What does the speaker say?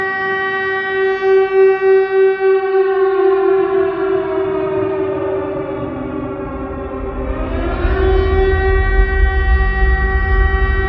(no speech)